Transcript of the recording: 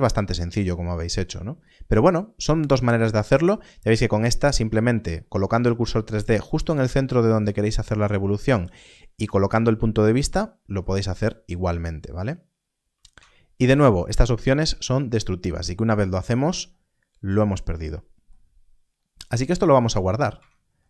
bastante sencillo como habéis hecho, ¿no? Pero bueno, son dos maneras de hacerlo. Ya veis que con esta, simplemente colocando el cursor 3D justo en el centro de donde queréis hacer la revolución y colocando el punto de vista, lo podéis hacer igualmente, ¿vale? Y de nuevo, estas opciones son destructivas, así que una vez lo hacemos, lo hemos perdido. Así que esto lo vamos a guardar.